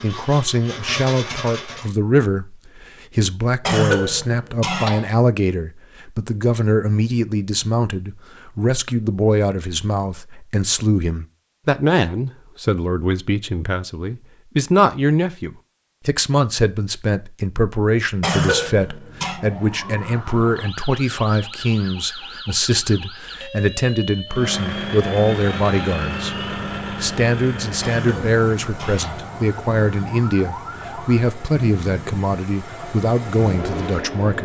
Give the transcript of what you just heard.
In crossing a shallow part of the river, his black boy was snapped up by an alligator, but the governor immediately dismounted, rescued the boy out of his mouth, and slew him. "That man," said Lord Wisbeach impassively, "is not your nephew." 6 months had been spent in preparation for this fete, at which an emperor and 25 kings assisted and attended in person with all their bodyguards. Standards and standard-bearers were present. They acquired in India. We have plenty of that commodity without going to the Dutch market.